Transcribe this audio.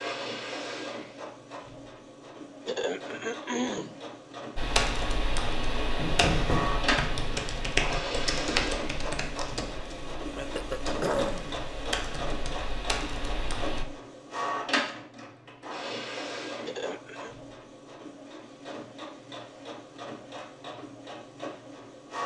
(no speech)